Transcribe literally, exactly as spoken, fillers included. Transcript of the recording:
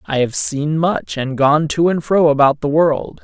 I have seen much and gone to and fro about the world.